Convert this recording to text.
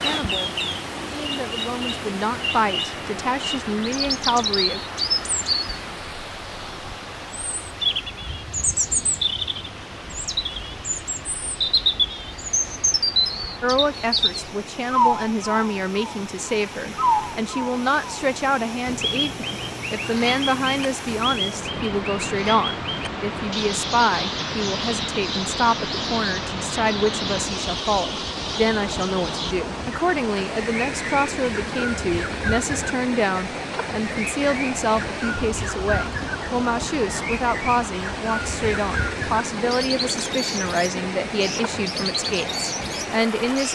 Hannibal, seeing that the Romans would not fight, detached his Numidian cavalry heroic efforts which Hannibal and his army are making to save her, and she will not stretch out a hand to aid him. If the man behind us be honest, he will go straight on. If he be a spy, he will hesitate and stop at the corner to decide which of us he shall follow. Then I shall know what to do. Accordingly, at the next crossroad they came to, Nessus turned down and concealed himself a few paces away, while Malchus, without pausing, walked straight on, the possibility of a suspicion arising that he had issued from its gates. And in his